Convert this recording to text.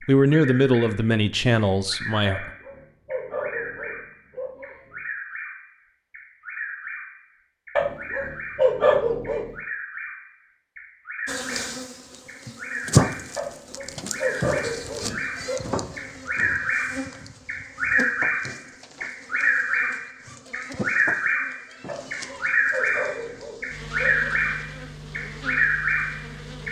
We were near the middle of the many channels.